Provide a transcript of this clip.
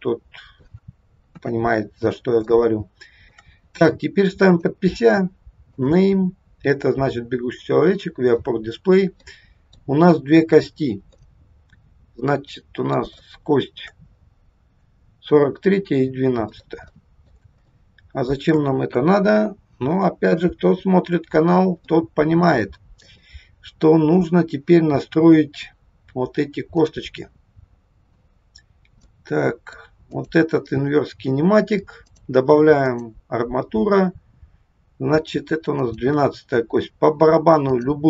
тот понимает, за что я говорю. Так, теперь ставим подпися. Name. Это значит бегущий человечек. Viewport Display. У нас две кости. Значит, у нас кость 43 и 12. А зачем нам это надо? Ну, опять же, кто смотрит канал, тот понимает, что нужно теперь настроить вот эти косточки. Так, вот этот инверс кинематик. Добавляем арматура. Значит, это у нас 12-я кость. По барабану любую.